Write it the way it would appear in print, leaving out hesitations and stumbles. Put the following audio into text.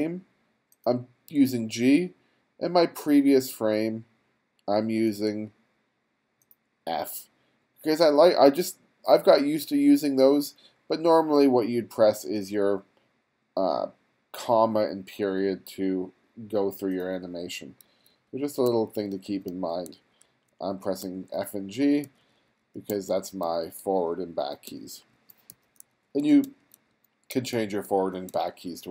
I'm using G, and my previous frame, I'm using F. Because I've got used to using those, but normally what you'd press is your comma and period to go through your animation. So just a little thing to keep in mind. I'm pressing F and G because that's my forward and back keys. And you can change your forward and back keys to